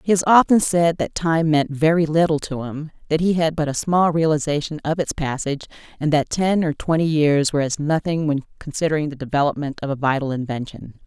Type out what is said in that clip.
He has often said that time meant very little to him, that he had but a small realization of its passage, and that 10 or 20 years were as nothing when considering the development of a vital invention.